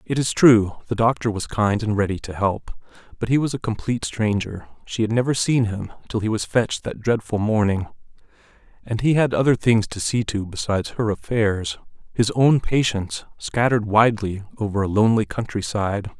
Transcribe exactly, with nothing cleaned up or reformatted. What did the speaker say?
It is true, the doctor was kind and ready to help, but he was a complete stranger. She had never seen him till he was fetched that dreadful morning. And he had other things to see to besides her affairs, his own patients, scattered widely over a lonely countryside.